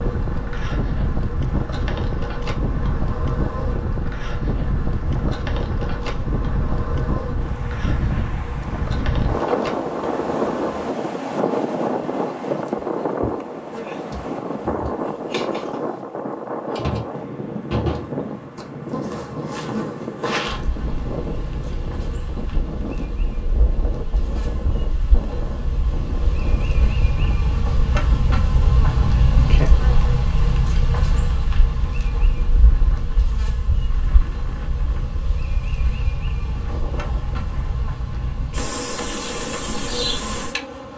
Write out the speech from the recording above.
(no speech)